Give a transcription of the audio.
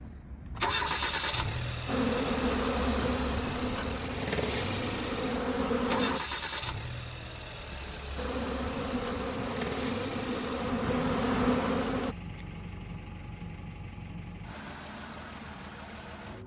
(no speech)